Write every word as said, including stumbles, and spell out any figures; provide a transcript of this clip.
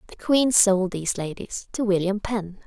The Queen sold these ladies to William Penn.